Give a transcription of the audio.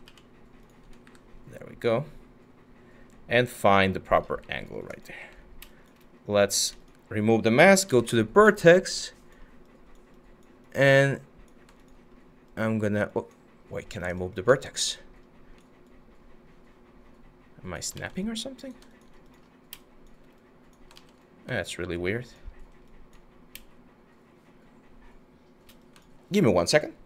There we go. And find the proper angle right there. Let's remove the mask, go to the vertex, and I'm gonna, oh, wait, can I move the vertex? Am I snapping or something? That's really weird. Give me 1 second.